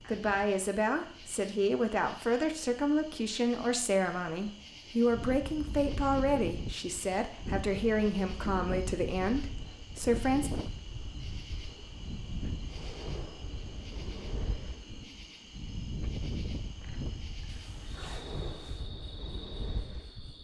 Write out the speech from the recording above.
"Goodbye, Isabel," said he, without further circumlocution or ceremony. "You are breaking faith already," she said, after hearing him calmly to the end. Sir Francis...